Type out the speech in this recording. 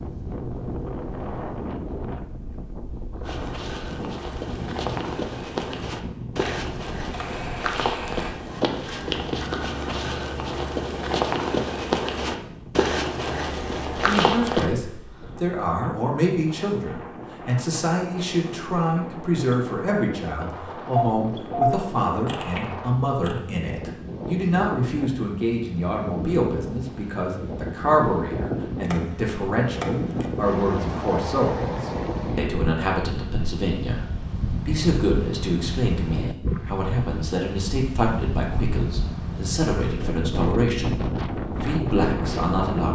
Earth, there are or may be children, and society should try to preserve for every child a home with a father and a mother in it. You do not refuse to engage in the automobile business because the carburetor and the differential are words of 4 syllables. To an inhabitant of Pennsylvania, be so good as to explain to me how it happens that in a state founded by Quakers, celebrated for its toleration, 3 blacks are not allowed